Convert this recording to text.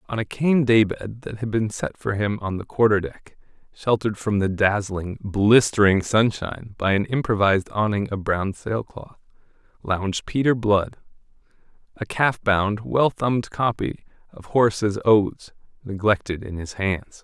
on a cane daybed that had been set for him on the quarterdeck, sheltered from the dazzling, blistering sunshine by an improvised awning of brown sailcloth, lounged Peter Blood, a calf-bound, well-thumbed copy of Horace's Odes neglected in his hands.